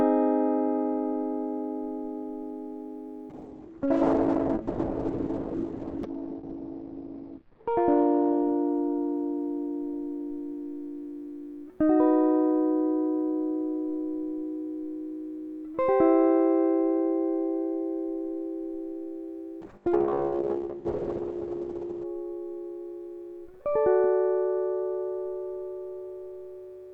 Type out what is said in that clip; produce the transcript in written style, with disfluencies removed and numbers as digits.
(no speech)